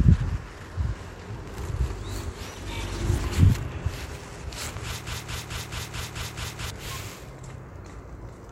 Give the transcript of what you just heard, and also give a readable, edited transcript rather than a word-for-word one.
(no speech)